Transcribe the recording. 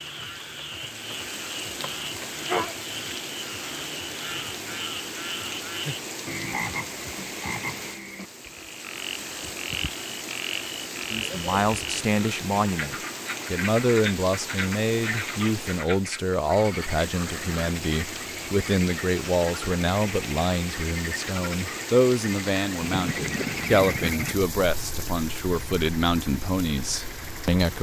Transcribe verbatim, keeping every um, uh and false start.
Miles Standish Monument. Yet mother and blossoming maid, youth and oldster, all the pageant of humanity within the great walls were now but lines within the stone. Those in the van were mounted, galloping two abreast upon sure-footed mountain ponies. Echo